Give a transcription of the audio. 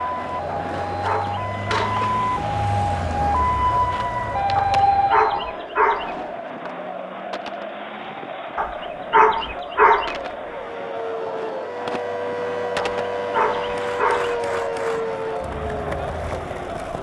(no speech)